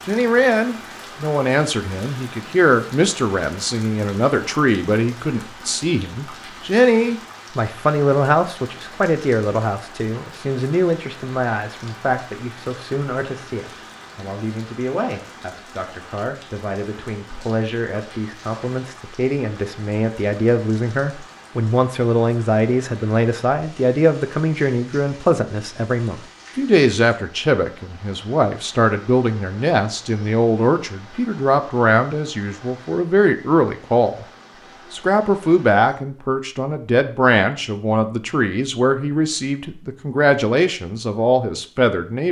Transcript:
Then he ran. No one answered him. He could hear Mr. Wren singing in another tree, but he couldn't see him. Jenny! My funny little house, which is quite a dear little house too, assumes a new interest in my eyes from the fact that you so soon are to see it. How long do you mean to be away? Asked Dr. Carr, divided between pleasure at these compliments to Katy and dismay at the idea of losing her. When once her little anxieties had been laid aside, the idea of the coming journey grew in pleasantness every month. A few days after Chebec and his wife started building their nest in the old orchard, Peter dropped around as usual for a very early call. Scrapper flew back and perched on a dead branch of one of the trees, where he received the congratulations of all his feathered neighbors.